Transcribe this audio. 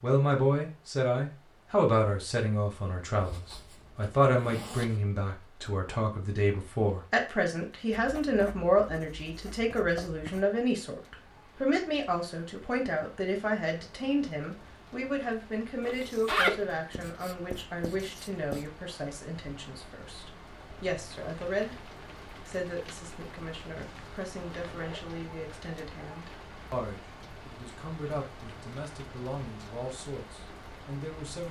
"Well, my boy," said I, "how about our setting off on our travels? I thought I might bring him back to our talk of the day before." "At present, he hasn't enough moral energy to take a resolution of any sort. Permit me also to point out that if I had detained him, we would have been committed to a course of action on which I wish to know your precise intentions first." "Yes, Sir Ethelred," said the Assistant Commissioner, pressing deferentially the extended hand. "Large. It was cumbered up with domestic belongings of all sorts, and there were several